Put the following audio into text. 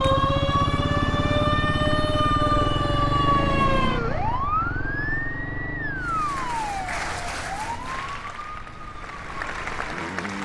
(no speech)